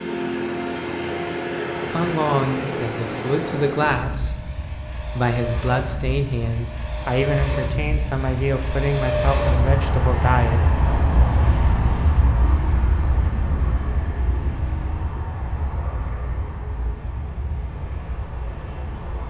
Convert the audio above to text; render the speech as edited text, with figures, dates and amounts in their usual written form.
Kong Long is glued to the glass by his blood-stained hands. I even entertained some idea of putting myself on a vegetable diet.